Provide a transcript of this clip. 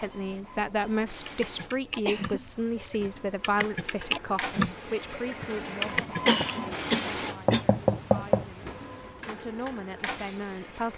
that the most discreet youth was suddenly seized with a violent fit of coughing, which proved to be the worst disadvantage of his life, for it was violent, and Sir Norman at the same moment felt